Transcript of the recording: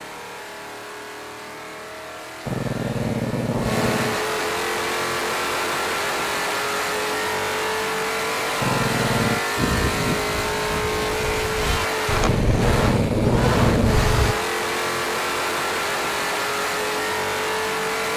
(no speech)